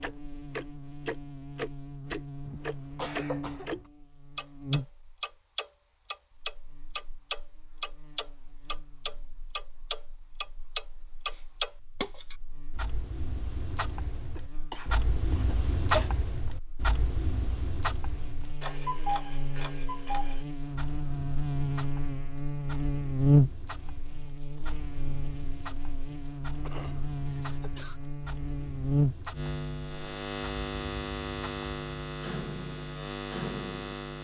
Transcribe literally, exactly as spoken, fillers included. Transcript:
(no speech)